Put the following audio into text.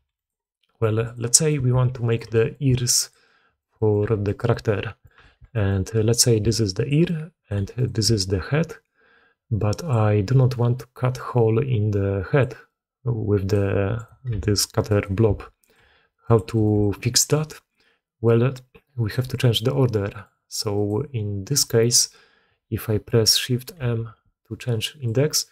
Well, let's say we want to make the ears for the character. And let's say this is the ear and this is the head. But I do not want to cut hole in the head with this cutter blob. How to fix that? Well, we have to change the order. So in this case, if I press Shift M to change index,